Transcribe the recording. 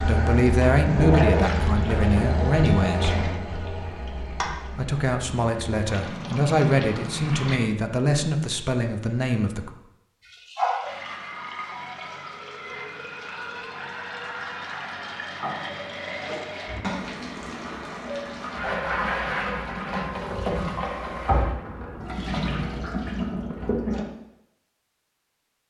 Don't believe there ain't nobody of that kind living here or anywheres. I took out Smollett's letter, and as I read it, it seemed to me that the lesson of the spelling of the name of the...